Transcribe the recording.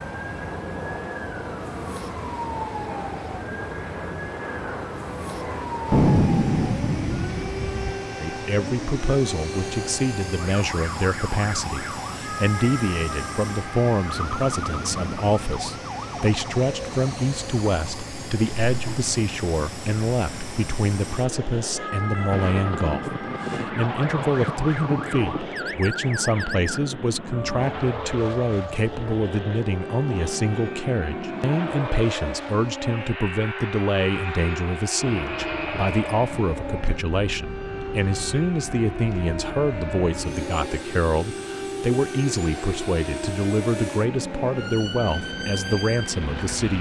Every proposal which exceeded the measure of their capacity and deviated from the forms and precedents of office, they stretched from east to west to the edge of the seashore and left between the precipice and the Malayan Gulf, an interval of 300 feet, which in some places was contracted to a road capable of admitting only a single carriage. Vain impatience urged him to prevent the delay and danger of a siege by the offer of a capitulation, and as soon as the Athenians heard the voice of the Gothic herald, they were easily persuaded to deliver the greatest part of their wealth as the ransom of the city